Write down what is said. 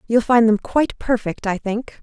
You'll find them quite perfect, I think.